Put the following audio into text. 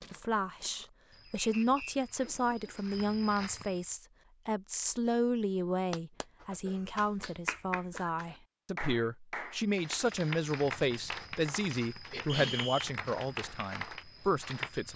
The flash, which had not yet subsided from the young man's face, ebbed slowly away as he encountered his father's eye. Disappear. She made such a miserable face that Zizi, who had been watching her all this time, burst into fits of